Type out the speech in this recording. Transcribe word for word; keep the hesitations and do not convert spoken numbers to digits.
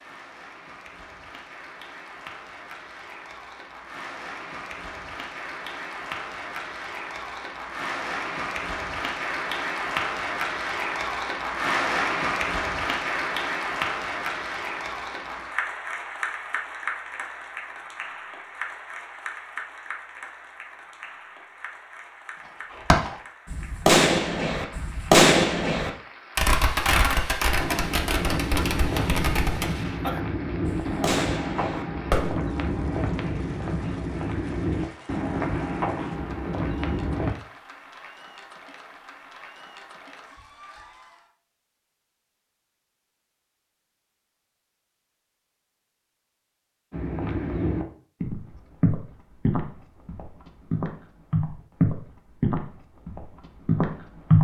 (no speech)